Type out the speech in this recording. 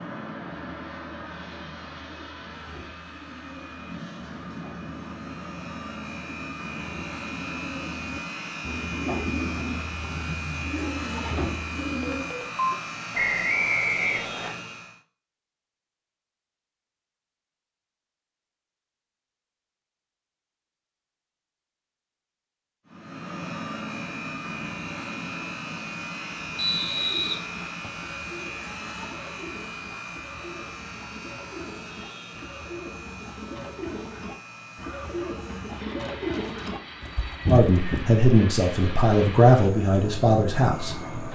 Martin had hidden himself in a pile of gravel behind his father's house.